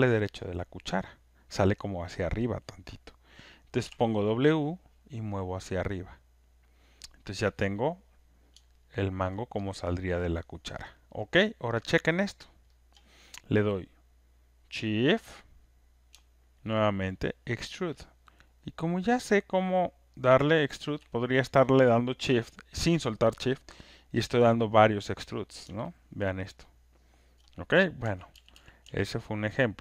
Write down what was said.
derecho de la cuchara. Sale como hacia arriba tantito. Entonces pongo W y muevo hacia arriba. Entonces ya tengo el mango como saldría de la cuchara. Ok, ahora chequen esto. Le doy Shift, nuevamente Extrude. Y como ya sé cómo darle Extrude, podría estarle dando Shift sin soltar Shift. Y estoy dando varios extrudes, ¿no? Vean esto. Ok, bueno, ese fue un ejemplo.